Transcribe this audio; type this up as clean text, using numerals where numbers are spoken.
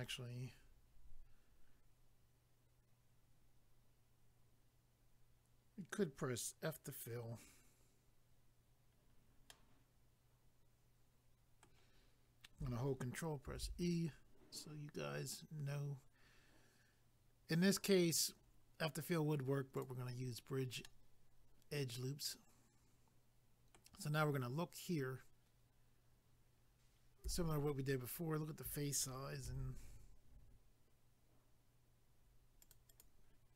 Actually, we could press F to fill. I'm going to hold Control, press E, so you guys know. In this case, F to fill would work, but we're going to use bridge edge loops. So now we're going to look here. Similar to what we did before, look at the face size and